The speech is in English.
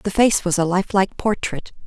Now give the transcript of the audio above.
The face was a lifelike portrait.